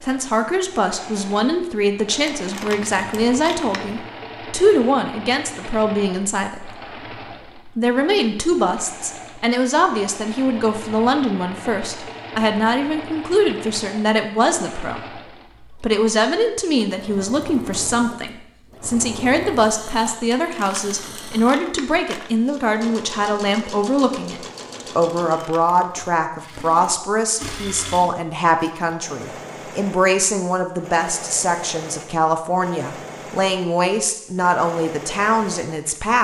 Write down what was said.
Since Harker's bust was 1 in 3, the chances were exactly as I told you, 2 to 1 against the pearl being inside it. There remained 2 busts, and it was obvious that he would go for the London one first. I had not even concluded for certain that it was the pearl. But it was evident to me that he was looking for something, since he carried the bust past the other houses in order to break it in the garden which had a lamp overlooking it. Over a broad tract of prosperous, peaceful, and happy country, embracing one of the best sections of California, laying waste not only the towns in its path,